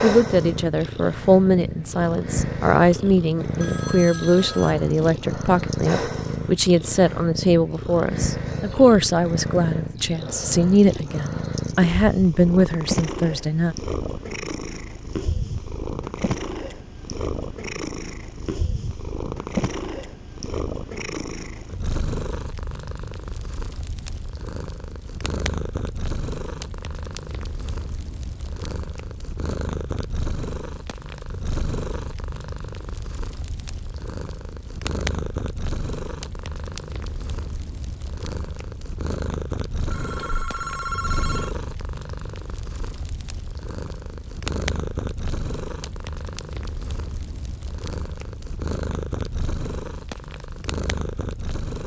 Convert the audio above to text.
We looked at each other for a full minute in silence, our eyes meeting in the queer bluish light of the electric pocket lamp which he had set on the table before us. Of course I was glad of the chance to see Nita again. I hadn't been with her since Thursday night.